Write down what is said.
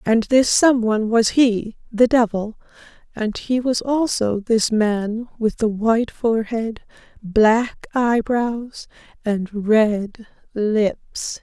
And this someone was he, the devil, and he was also this man with the white forehead, black eyebrows, and red lips.